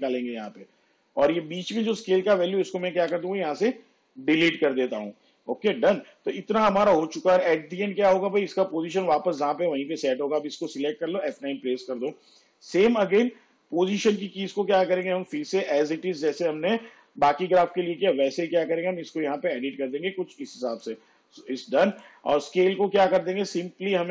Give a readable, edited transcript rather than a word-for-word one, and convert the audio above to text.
निकालेंगे यहाँ पे। और ये बीच में जो स्केल का वैल्यू, इसको मैं क्या कर दूंगा, यहाँ से डिलीट कर देता हूं। Okay, done. तो इतना हमारा हो चुका है। एट दी एंड क्या होगा भाई, इसका पोजीशन वापस जहां पे वहीं पे सेट होगा। अब इसको सिलेक्ट कर लो, F9 प्रेस कर दो। सेम अगेन पोजीशन की कीज को क्या करेंगे हम, फिर से एज इट इज जैसे हमने बाकी ग्राफ के लिए किया वैसे क्या करेंगे हम, इसको यहाँ पे एडिट कर देंगे कुछ इस हिसाब से। It's done. और स्केल को क्या कर देंगे, सिंपली हमें